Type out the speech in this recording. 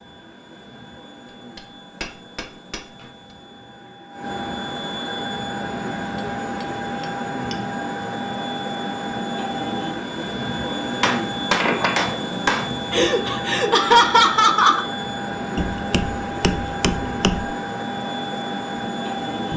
(no speech)